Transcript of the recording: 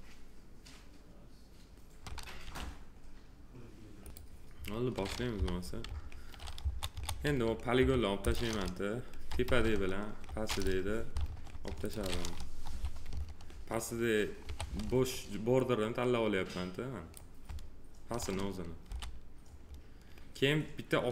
Hadi boshlaymiz bo'lmasa. Endi o poligonlar olib tashlayman-da. Tepadagi bilan pastidagi olib tashladim. Pastida bo'sh borderni tanlab olyapman-da. Pastini o'zini. Keyin bitta